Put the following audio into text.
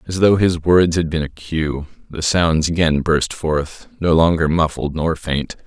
As though his words had been a cue, the sounds again burst forth, no longer muffled nor faint.